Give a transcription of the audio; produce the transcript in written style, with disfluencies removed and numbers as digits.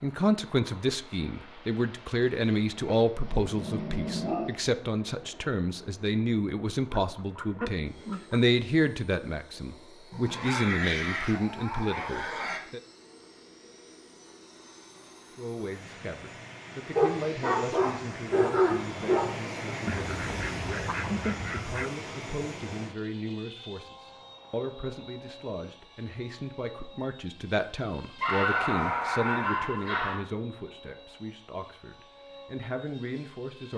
In consequence of this scheme, they were declared enemies to all proposals of peace, except on such terms as they knew it was impossible to obtain, and they adhered to that maxim, which is in the main prudent and political, that throw away the scabbard. But the king might have less reason to the Parliament proposed to him very numerous forces. All are presently dislodged and hastened by quick marches to that town, while the king, suddenly returning upon his own footsteps, reached Oxford, and having reinforced his